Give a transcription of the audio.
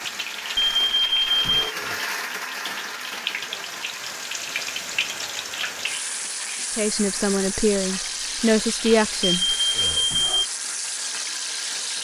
Of someone appearing. Notice the action.